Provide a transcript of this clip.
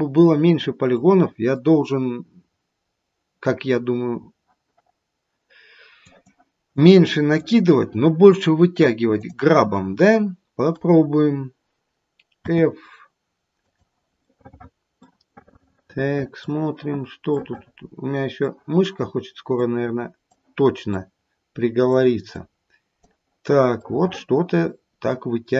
было меньше полигонов, я должен, как я думаю, меньше накидывать, но больше вытягивать грабом, да? Попробуем. F. Так, смотрим, что тут. У меня еще мышка хочет скоро, наверное, точно приговориться. Так, вот что-то так вытягивать.